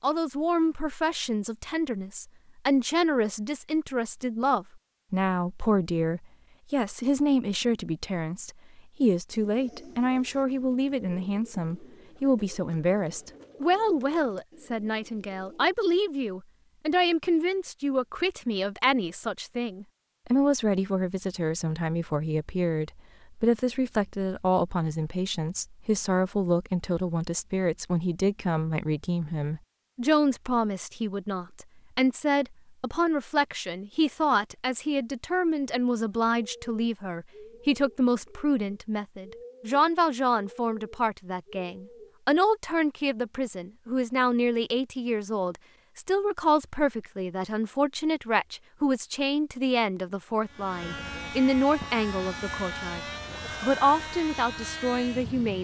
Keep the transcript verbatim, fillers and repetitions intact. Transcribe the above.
all those warm professions of tenderness and generous disinterested love. Now, poor dear, yes, his name is sure to be Terence. He is too late, and I am sure he will leave it in the hansom. He will be so embarrassed. Well, well, said Nightingale, I believe you, and I am convinced you acquit me of any such thing. Emma was ready for her visitor some time before he appeared, but if this reflected at all upon his impatience, his sorrowful look and total want of spirits when he did come might redeem him. Jones promised he would not, and said, upon reflection, he thought, as he had determined and was obliged to leave her, he took the most prudent method. Jean Valjean formed a part of that gang. An old turnkey of the prison, who is now nearly eighty years old, still recalls perfectly that unfortunate wretch who was chained to the end of the fourth line, in the north angle of the courtyard, but often without destroying the humane